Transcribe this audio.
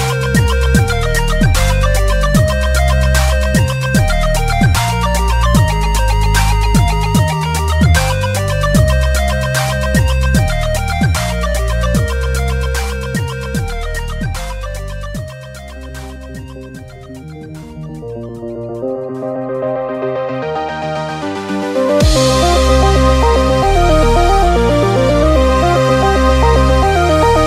(no speech)